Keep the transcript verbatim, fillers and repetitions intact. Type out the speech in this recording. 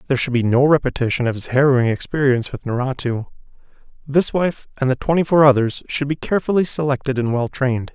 There should be no repetition of his harrowing experience with Naratu. This wife and the twenty-four others should be carefully selected and well-trained.